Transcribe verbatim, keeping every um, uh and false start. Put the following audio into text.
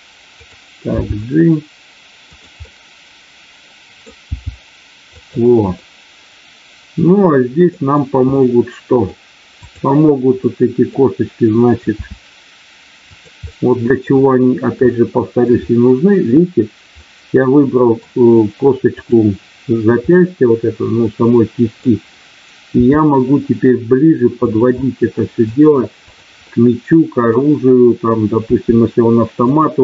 Так, G. Вот. Ну, а здесь нам помогут что? Помогут вот эти косточки, значит. Вот для чего они, опять же, повторюсь, и нужны. Видите, я выбрал э, косточку запястья, вот это, ну, самой кисти. И я могу теперь ближе подводить это все дело к мячу, к оружию, там, допустим, если он автомат,